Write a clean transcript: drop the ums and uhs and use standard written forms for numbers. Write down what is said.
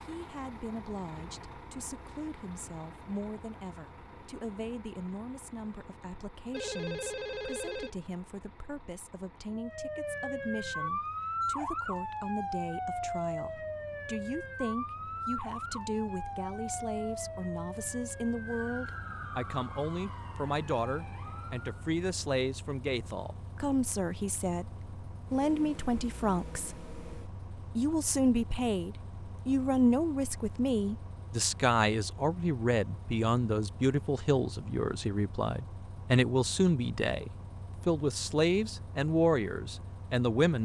He had been obliged to seclude himself more than ever, to evade the enormous number of applications presented to him for the purpose of obtaining tickets of admission to the court on the day of trial. Do you think you have to do with galley slaves or novices in the world? I come only for my daughter and to free the slaves from Gaethal. Come, sir, he said. Lend me 20 francs. You will soon be paid. You run no risk with me. The sky is already red beyond those beautiful hills of yours, he replied, and it will soon be day, filled with slaves and warriors, and the women